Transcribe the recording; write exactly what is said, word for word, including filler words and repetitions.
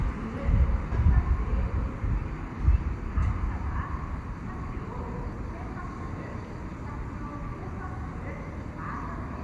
(no speech)